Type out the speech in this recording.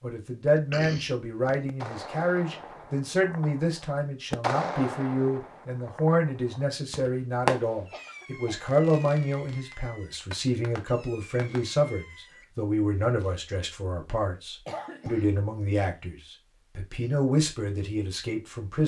But if the dead man shall be riding in his carriage, then certainly this time it shall not be for you, and the horn it is necessary not at all. It was Carlo Magno in his palace, receiving a couple of friendly sovereigns, though we were none of us dressed for our parts, entered in among the actors. Peppino whispered that he had escaped from prison.